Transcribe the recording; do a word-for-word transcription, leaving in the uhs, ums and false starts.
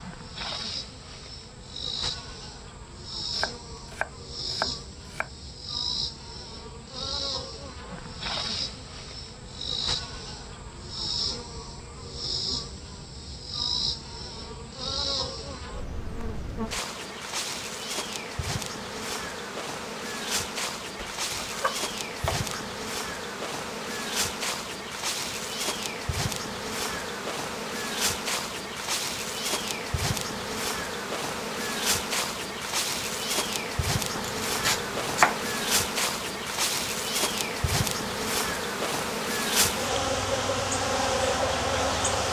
(no speech)